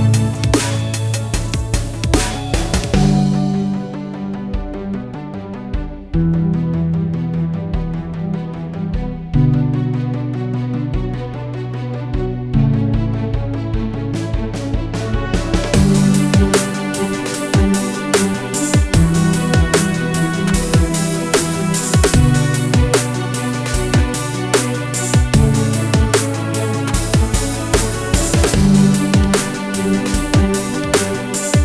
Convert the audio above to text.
(no speech)